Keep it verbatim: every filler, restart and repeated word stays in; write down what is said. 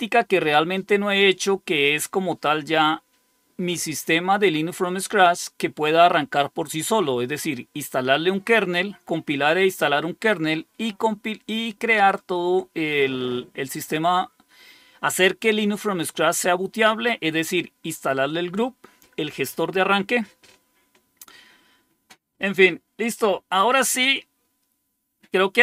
práctica que realmente no he hecho, que es como tal ya mi sistema de Linux from scratch que pueda arrancar por sí solo, es decir, instalarle un kernel, compilar e instalar un kernel y, y crear todo el, el sistema, hacer que Linux from scratch sea booteable, es decir, instalarle el group, el gestor de arranque. En fin, listo, ahora sí, creo que